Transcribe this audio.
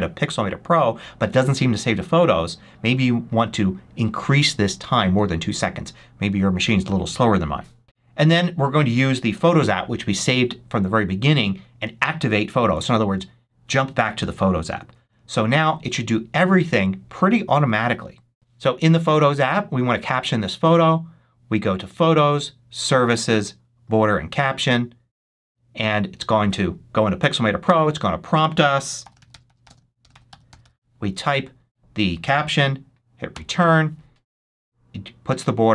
Pixelmator Pro but doesn't seem to save the photos, maybe you want to increase this time more than 2 seconds. Maybe your machine's a little slower than mine. And then we're going to use the Photos app, which we saved from the very beginning, and activate Photos. So in other words, jump back to the Photos app. So now it should do everything pretty automatically. So in the Photos app we want to caption this photo. We go to Photos, Services, Border and Caption. And it's going to go into Pixelmator Pro. It's going to prompt us. We type the caption, hit Return. It puts the border